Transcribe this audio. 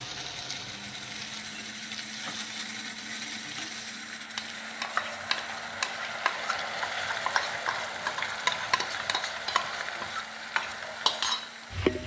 (no speech)